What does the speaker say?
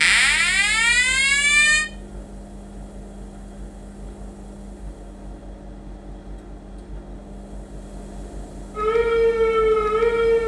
(no speech)